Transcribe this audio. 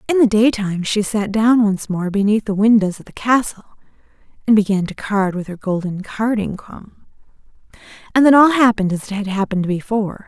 In the daytime she sat down once more beneath the windows of the castle, and began to card with her golden carding comb. And then all happened as it had happened before.